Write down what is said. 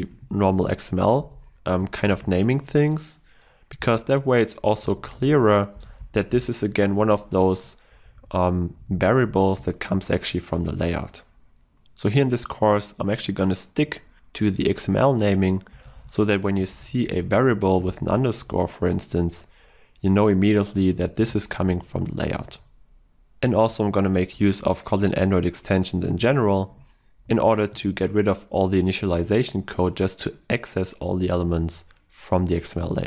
normal XML kind of naming things, because that way it's also clearer that this is again one of those variables that comes actually from the layout. So here in this course, I'm actually going to stick to the XML naming so that when you see a variable with an underscore, for instance, you know immediately that this is coming from the layout. And also I'm going to make use of Kotlin Android extensions in general in order to get rid of all the initialization code just to access all the elements from the XML layout.